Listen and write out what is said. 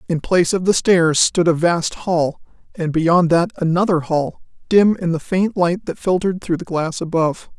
In place of the stairs stood a vast hall, and beyond that another hall, dim in the faint light that filtered through the glass above.